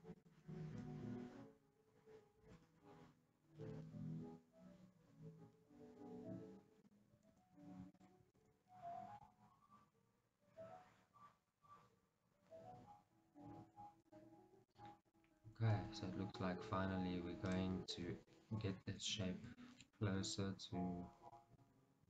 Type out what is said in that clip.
Okay, so it looks like finally we're going to get this shape closer to